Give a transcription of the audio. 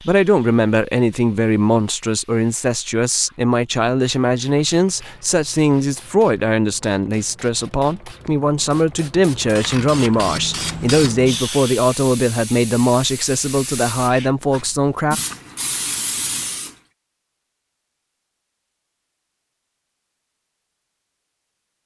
But I don't remember anything very monstrous or incestuous in my childish imaginations. Such things as Freud, I understand, lays stress upon. Took me one summer to Dymchurch in Romney Marsh. In those days before the automobile had made the marsh accessible to the Hyde and Folkestone crowd.